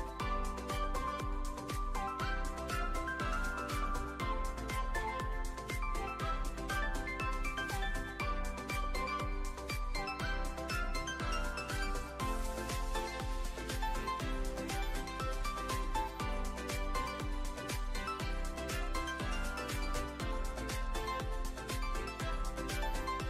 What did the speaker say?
(no speech)